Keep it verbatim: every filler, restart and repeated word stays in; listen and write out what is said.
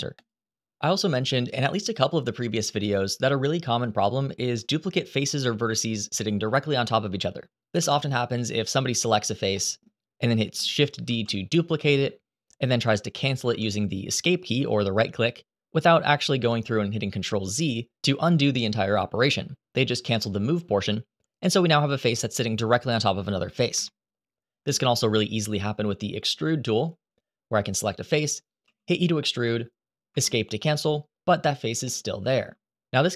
factor. I also mentioned in at least a couple of the previous videos that a really common problem is duplicate faces or vertices sitting directly on top of each other. This often happens if somebody selects a face and then hits Shift D to duplicate it, and then tries to cancel it using the escape key or the right click without actually going through and hitting Control Z to undo the entire operation. They just canceled the move portion, and so we now have a face that's sitting directly on top of another face. This can also really easily happen with the extrude tool, where I can select a face, hit E to extrude, escape to cancel, but that face is still there. Now this